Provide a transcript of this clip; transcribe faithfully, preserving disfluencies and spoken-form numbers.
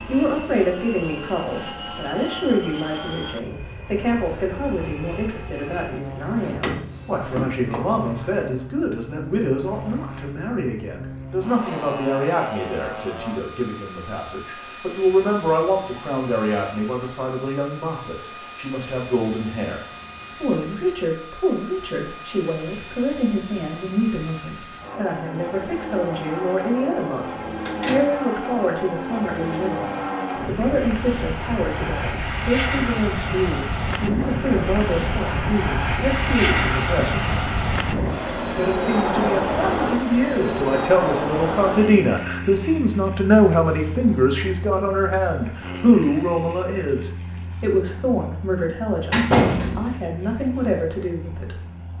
You were afraid of giving me trouble, but I assure you, my dear Jane, the Campbells can hardly be more interested about you than I am." "Why, Flashy Villano said as good as that widows ought not to marry again." "There's nothing about the Ariadne there," said Tito, giving him the passage. "But you will remember I want the crowned Ariadne by the side of the young Bacchus. She must have golden hair." "Poor Richard, poor Richard!" she wailed, caressing his hand and weeping over it. "But I have never fixed on June or any other month. Merely looked forward to the summer in general. The brother and sister cowered together, scarcely daring to breathe, and that approved Barbara's heart beating and beating in the present moment. But it seems to be a thousand years till I tell this little contadina, who seems not to know how many fingers she's got on her hand, who Romola is." "It was Thorn murdered Hallijohn. I had nothing whatever to do with it."